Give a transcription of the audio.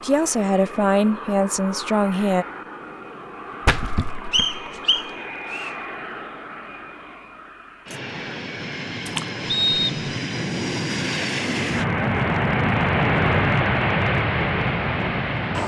He also had a fine, handsome, strong hand.